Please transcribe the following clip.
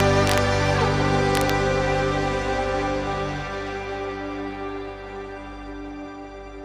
(no speech)